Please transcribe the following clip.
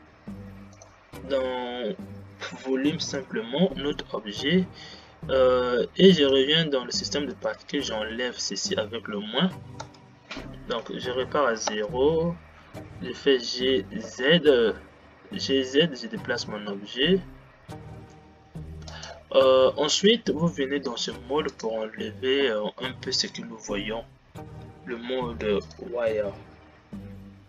dans volume simplement notre objet et je reviens dans le système de particules, j'enlève ceci avec le moins, donc je repars à 0, je fais GZ, je déplace mon objet. Ensuite vous venez dans ce mode pour enlever un peu ce que nous voyons, le mode wire.